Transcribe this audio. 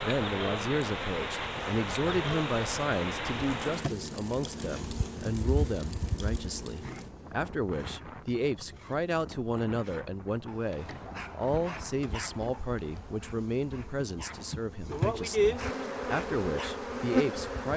Then the Wazirs approached, and exhorted him by signs to do justice amongst them and rule them righteously. After which the apes cried out to one another and went away, all save a small party which remained in presence to serve him righteously. After which the apes cried